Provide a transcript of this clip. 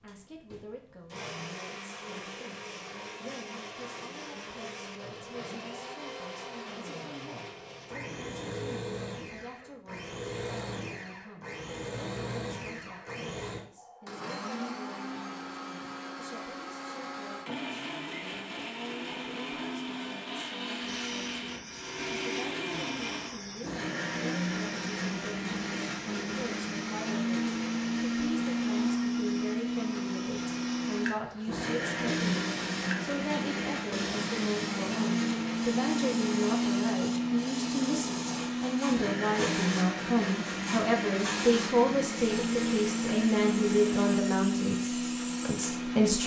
Ask it whither it goes, and let it spread forth. Then place all in that place where it takes its strength first, as if from wood. Don't touch it too near, but afterwards put it down where it hung. Then let it come up from that place, and set it by the water under the tree. The shepherdess shall go and instruct it in the way. When Christ appeared, he saw it and said to it, If the Bible came near, he knew not where it was which had brought him. And the birds were glad of it. The bees that once became very friendly with it, and got used to its company, so that if ever, as the night wore on, the badger did not arrive, they used to miss it, and wonder why it did not come. However, they told the state of the case to a man who lived on the mountains, and